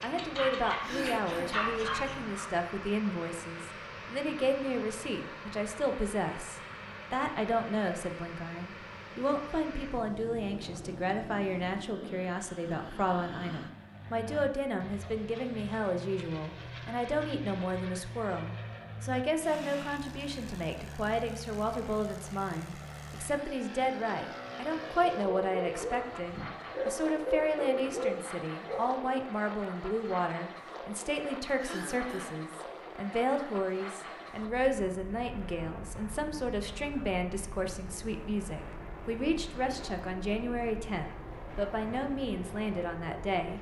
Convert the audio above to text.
I had to wait about 3 hours while he was checking the stuff with the invoices, and then he gave me a receipt, which I still possess. That I don't know, said Blinkiron. You won't find people unduly anxious to gratify your natural curiosity about Fraulein Ina. My duodenum has been giving me hell as usual, and I don't eat no more than a squirrel, so I guess I have no contribution to make to quieting Sir Walter Bullivant's mind, except that he's dead right. I don't quite know what I had expected. A sort of fairyland eastern city, all white marble and blue water, and stately Turks and surplices, and veiled houris, and roses and nightingales, and some sort of string band discoursing sweet music. We reached Rustchuk on January 10th, but by no means landed on that day.